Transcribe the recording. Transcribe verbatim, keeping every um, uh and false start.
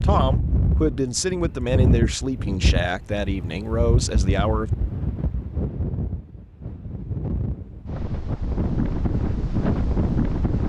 Tom, who had been sitting with the men in their sleeping shack that evening, rose as the hour of